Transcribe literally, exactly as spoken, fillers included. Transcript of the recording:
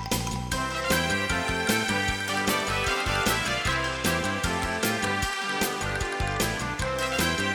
(no speech)